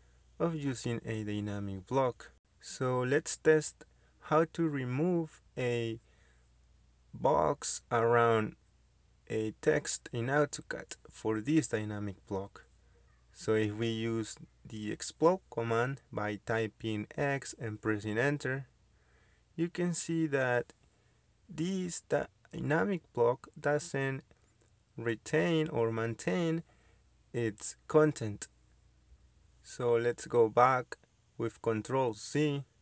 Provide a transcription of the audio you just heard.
of using a dynamic block. So let's test how to remove a box around a text in AutoCAD for this dynamic block. So if we use the explode command by typing X and pressing enter, you can see that this dynamic block doesn't retain or maintain its content. So let's go back with Control C